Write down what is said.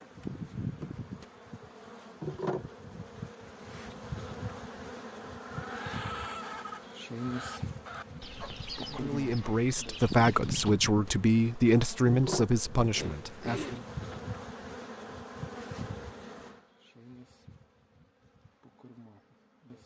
James openly embraced the faggots which were to be the instruments of his punishment, asking